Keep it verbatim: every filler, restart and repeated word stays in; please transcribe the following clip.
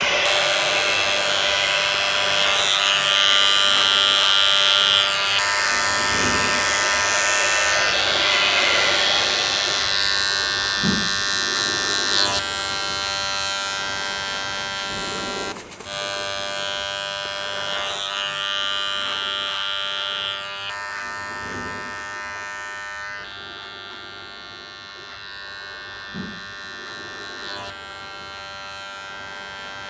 (no speech)